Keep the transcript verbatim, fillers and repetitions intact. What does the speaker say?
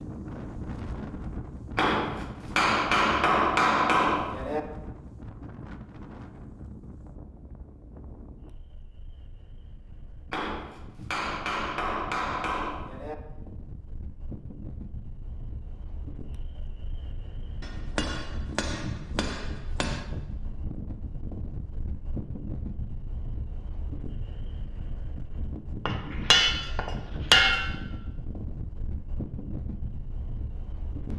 (no speech)